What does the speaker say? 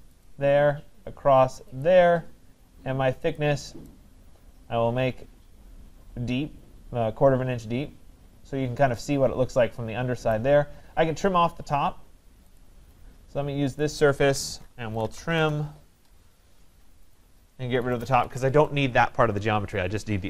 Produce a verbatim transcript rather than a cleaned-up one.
there, across there, and my thickness I will make deep, a quarter of an inch deep, so you can kind of see what it looks like from the underside there. I can trim off the top. So let me use this surface, and we'll trim and get rid of the top, because I don't need that part of the geometry. I just need the